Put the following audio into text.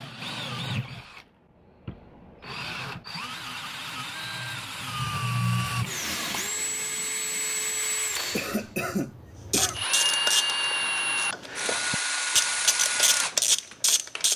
(no speech)